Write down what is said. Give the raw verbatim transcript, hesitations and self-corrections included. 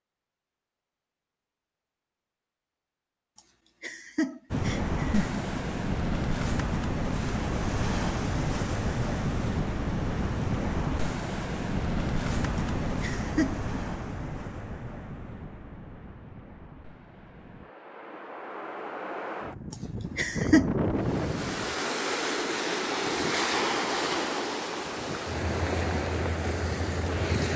(no speech)